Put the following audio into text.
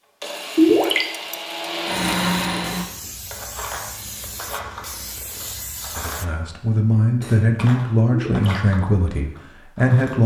With a mind that had gained largely in tranquility, and had